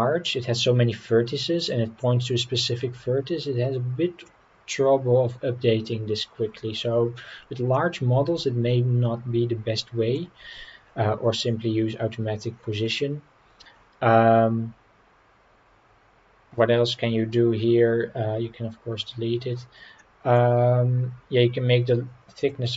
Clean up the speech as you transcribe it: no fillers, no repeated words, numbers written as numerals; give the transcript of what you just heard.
large, it has so many vertices and it points to a specific vertex, it has a bit trouble of updating this quickly. So with large models it may not be the best way, or simply use automatic position. What else can you do here? You can of course delete it. Yeah, you can make the thickness